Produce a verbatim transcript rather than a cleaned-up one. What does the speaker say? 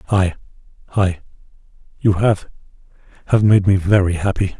Hi, hi. You have, have made me very happy.